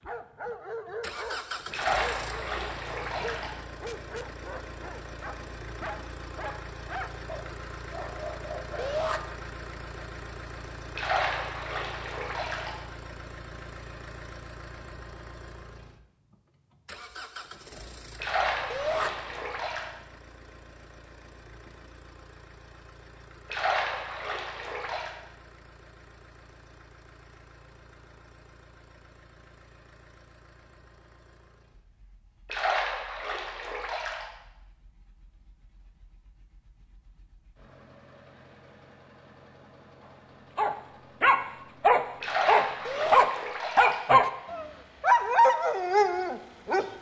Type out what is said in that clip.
(no speech)